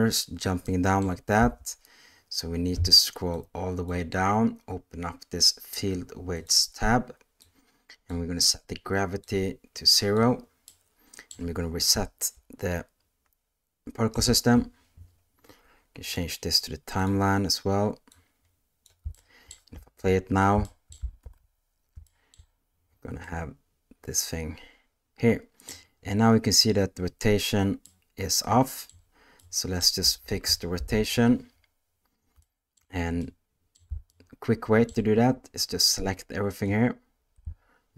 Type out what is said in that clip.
jumping down like that. So we need to scroll all the way down, open up this field weights tab, and we're going to set the gravity to 0, and we're going to reset the particle system. You can change this to the timeline as well. And if I play it now, I'm going to have this thing here, and now we can see that the rotation is off. So let's just fix the rotation. And a quick way to do that is just select everything here,